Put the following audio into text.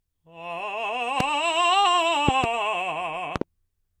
(no speech)